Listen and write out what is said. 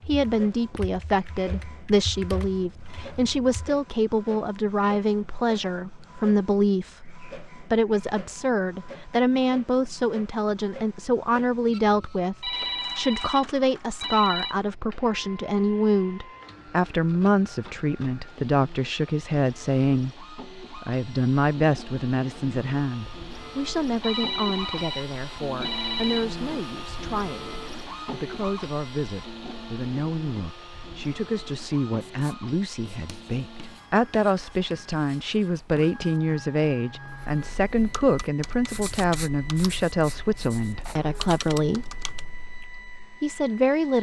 He had been deeply affected, this she believed, and she was still capable of deriving pleasure from the belief. But it was absurd that a man both so intelligent and so honorably dealt with should cultivate a scar out of proportion to any wound. After months of treatment, the doctor shook his head, saying, "I have done my best with the medicines at hand. We shall never get on together, therefore, and there is no use trying." At the close of our visit, with a knowing look, she took us to see what Aunt Lucy had baked. At that auspicious time, she was but 18 years of age, and second cook in the principal tavern of Neuchâtel, Switzerland. Etta cleverly. He said very little